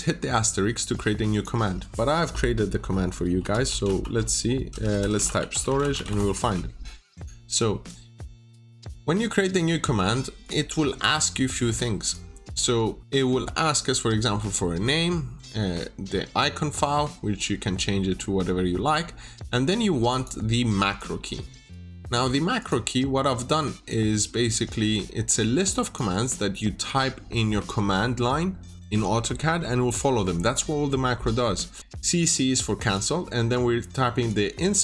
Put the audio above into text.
hit the asterisk to create a new command. But I've created the command for you guys, so let's see. Let's type storage and we'll find it. So when you create a new command, it will ask you a few things. So it will ask us, for example, for a name, the icon file, which you can change it to whatever you like, and then you want the macro key. Now the macro key, what I've done is basically it's a list of commands that you type in your command line in AutoCAD and will follow them. That's what all the macro does. CC is for cancel, and then we're typing the insert